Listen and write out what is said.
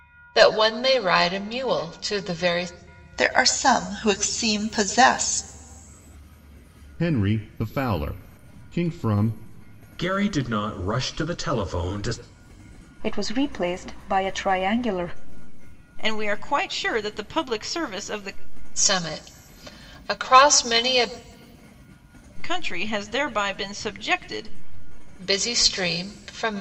that one may ride a mule to the very. There are some who seem possessed. Henry the Fowler, King from. Gary did not rush to the telephone to. It was replaced by a triangular. And we are quite sure that the public service of the summit across many a country has thereby been subjected busy stream from